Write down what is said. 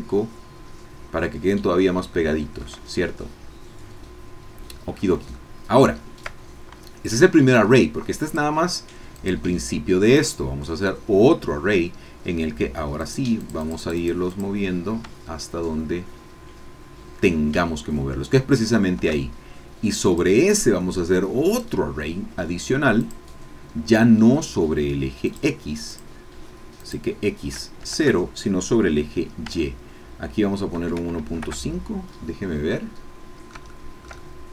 para que queden todavía más pegaditos, ¿cierto? Okidoki. Ahora, ese es el primer array, porque este es nada más el principio de esto. Vamos a hacer otro array en el que ahora sí vamos a irlos moviendo hasta donde tengamos que moverlos, que es precisamente ahí. Y sobre ese vamos a hacer otro array adicional, ya no sobre el eje X, así que X0, sino sobre el eje Y. Aquí vamos a poner un 1.5, déjeme ver.